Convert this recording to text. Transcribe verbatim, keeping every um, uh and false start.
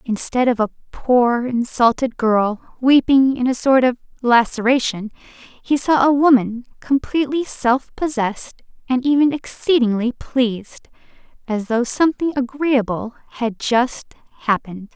Instead of a poor, insulted girl weeping in a sort of laceration, he saw a woman completely self-possessed and even exceedingly pleased, as though something agreeable had just happened.